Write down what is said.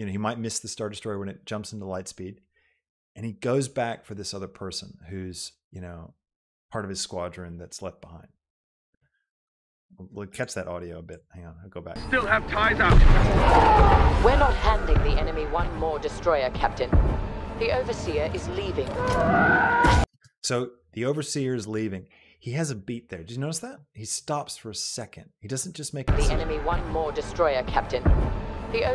he might miss the Star Destroyer when it jumps into light speed, and he goes back for this other person who's, part of his squadron that's left behind. We'll catch that audio a bit. Hang on, I'll go back. Still have ties out. We're not handing the enemy one more destroyer, Captain. The Overseer is leaving. So the Overseer is leaving. He has a beat there. Did you notice that? He stops for a second. He doesn't just make a decision. The enemy one more destroyer, Captain.